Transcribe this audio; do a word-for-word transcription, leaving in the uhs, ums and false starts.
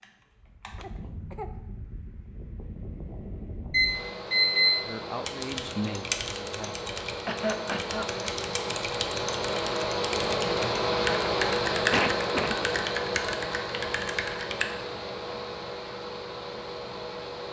Your outraged mate is attacking.